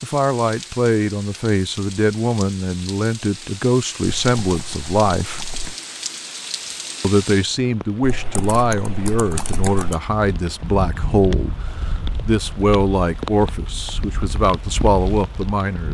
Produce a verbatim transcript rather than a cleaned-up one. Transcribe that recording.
The firelight played on the face of the dead woman and lent it a ghostly semblance of life, so that they seemed to wish to lie on the earth in order to hide this black hole, this well-like orifice which was about to swallow up the miners.